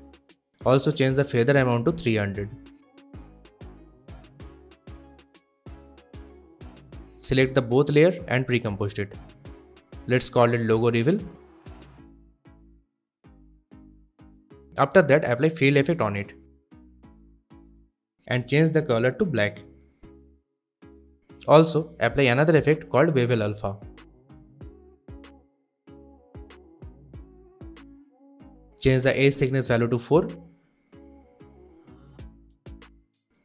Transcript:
Also change the feather amount to 300. Select the both layer and pre-composed it. Let's call it logo reveal. After that, apply field effect on it and change the color to black. Also apply another effect called bevel alpha. Change the edge thickness value to 4.